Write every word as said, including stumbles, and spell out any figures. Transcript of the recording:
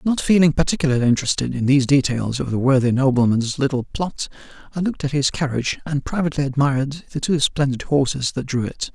Not feeling particularly interested in these details of the worthy nobleman's little plot, I looked at his carriage and privately admired the two splendid horses that drew it.